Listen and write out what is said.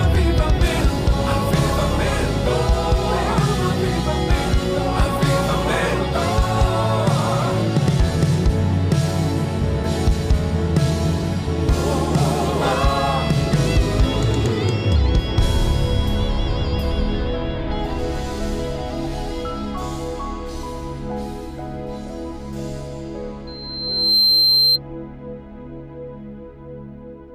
(no speech)